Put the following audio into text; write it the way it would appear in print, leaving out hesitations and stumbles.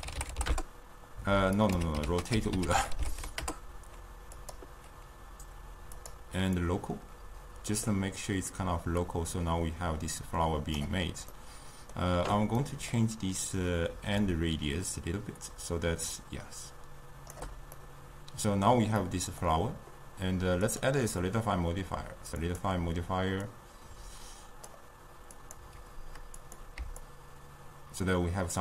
No, rotate ruler. And local, just to make sure it's kind of local. So now we have this flower being made. I'm going to change this end radius a little bit, so that's, yes. So now we have this flower, and let's add a solidify modifier. Solidify modifier, so that we have some